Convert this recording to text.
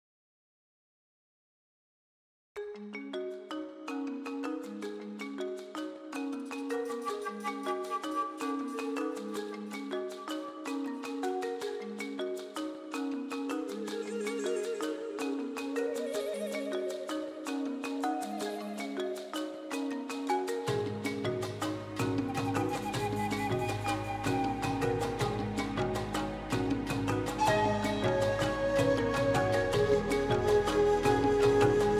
(no speech)